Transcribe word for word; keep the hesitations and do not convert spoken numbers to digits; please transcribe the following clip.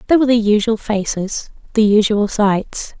There were the usual faces, the usual sights,